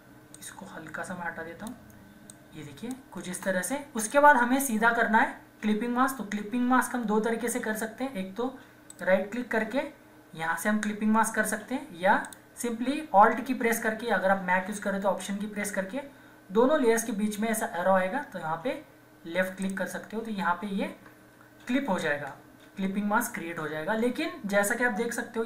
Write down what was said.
इसको हल्का सा मैं हटा देता हूँ। ये देखिए कुछ इस तरह से। उसके बाद हमें सीधा करना है क्लिपिंग मास्क। तो क्लिपिंग मास्क हम 2 तरीके से कर सकते हैं। एक तो राइट क्लिक करके यहाँ से हम क्लिपिंग मास्क कर सकते हैं, या सिंपली ऑल्ट की प्रेस करके, अगर आप मैक यूज़ करें तो ऑप्शन की प्रेस करके दोनों लेयर्स के बीच में ऐसा एरो आएगा तो यहाँ पे लेफ्ट क्लिक कर सकते हो, तो यहाँ पे ये क्लिप हो जाएगा, क्लिपिंग मास्क क्रिएट हो जाएगा। लेकिन जैसा कि आप देख सकते हो